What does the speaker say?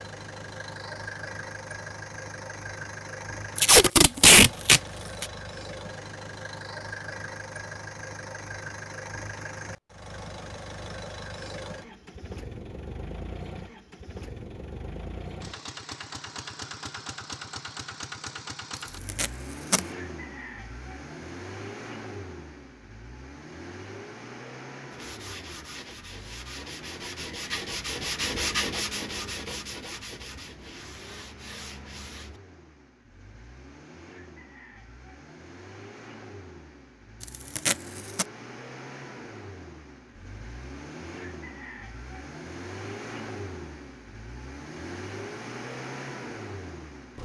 (no speech)